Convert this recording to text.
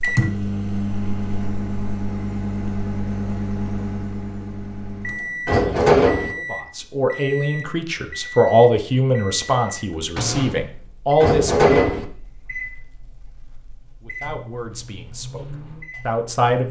Robots or alien creatures for all the human response he was receiving. All this without words being spoken. Outside of